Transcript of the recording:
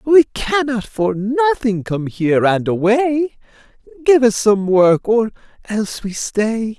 We cannot for nothing come here and away. Give us some work, or else we stay.